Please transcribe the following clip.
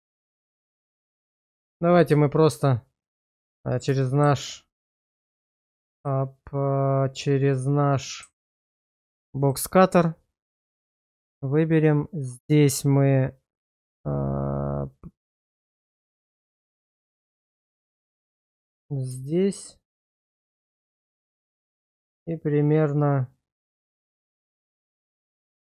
Давайте мы просто через наш бокс-каттер выберем. Здесь мы здесь и примерно